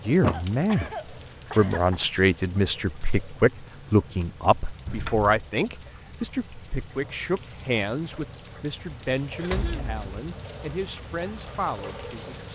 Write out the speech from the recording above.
Dear man, remonstrated Mr. Pickwick, looking up. Before I think, Mr. Pickwick shook hands with Mr. Benjamin Allen, and his friends followed his